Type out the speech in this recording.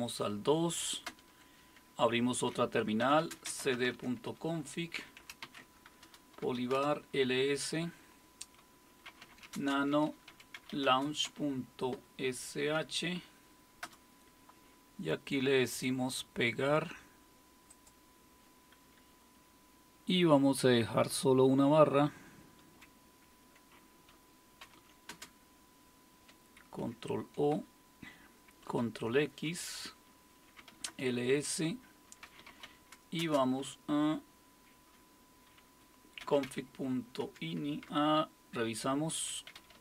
Vamos al 2, abrimos otra terminal, cd.config, polyvar ls, nano launch.sh y aquí le decimos pegar y vamos a dejar solo una barra, control O, control X, ls y vamos a config.ini, revisamos